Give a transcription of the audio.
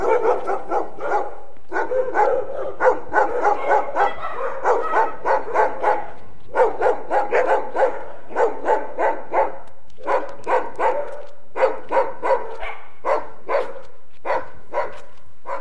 (no speech)